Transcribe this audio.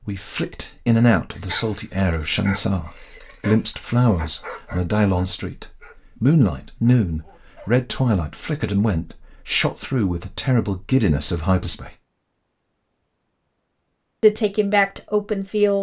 We flicked in and out of the salty air of Changsha, glimpsed flowers on a Dailon street. Moonlight, noon, red twilight flickered and went, shot through with the terrible giddiness of hyperspace. To take him back to open field.